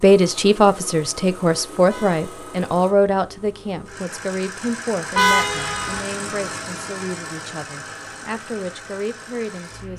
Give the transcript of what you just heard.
Veda's chief officers take horse forthright, and all rode out to the camp, whence Gharib came forth and met him, and they embraced and saluted each other, after which Gharib carried him to his